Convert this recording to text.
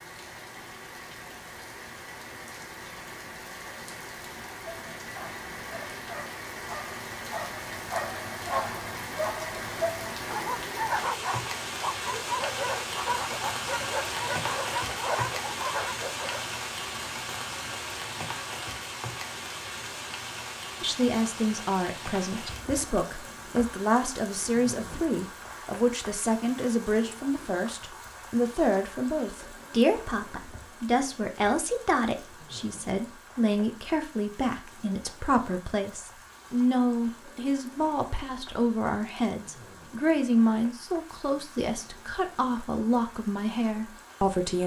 As things are at present. This book is the last of a series of 3, of which the second is abridged from the first, and the third from both. Dear Papa, just where Elsie thought it, she said, laying it carefully back in its proper place. No, his ball passed over our heads, grazing mine so closely as to cut off a lock of my hair. Poverty